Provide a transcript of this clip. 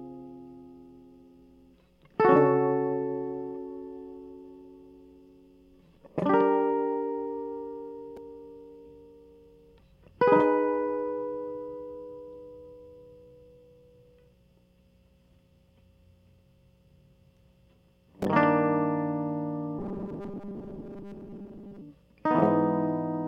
(no speech)